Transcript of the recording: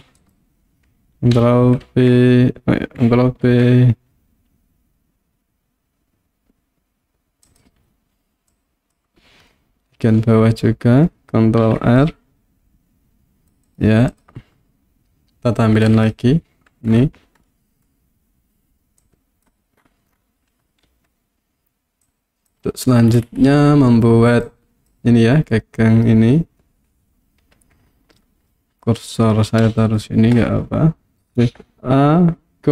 Envelope. Bagian bawah juga, Ctrl R. Ya. Kita tampilin lagi. Ini. Untuk selanjutnya membuat ini ya, gagang ini. Kursor saya taruh sini, nggak apa. Klik A.